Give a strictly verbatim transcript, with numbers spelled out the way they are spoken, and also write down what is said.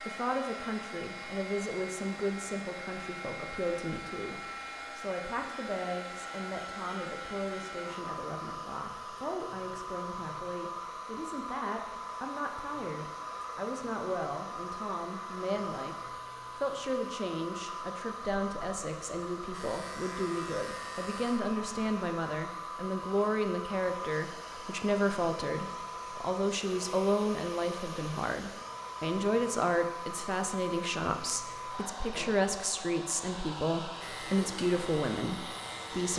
The thought of the country and a visit with some good, simple country folk appealed to me too. So I packed the bags and met Tom at Victoria Station at eleven o'clock. Oh, I explained happily, it isn't that. I'm not tired. I was not well, and Tom, manlike, felt sure the change, a trip down to Essex and new people, would do me good. I began to understand my mother, and the glory in the character which never faltered, although she was alone and life had been hard. I enjoyed its art, its fascinating shops, its picturesque streets and people, and its beautiful women. Be